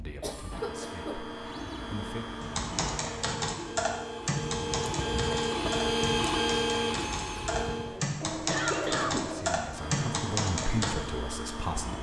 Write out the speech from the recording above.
En effet. As uncomfortable and painful to us as possible.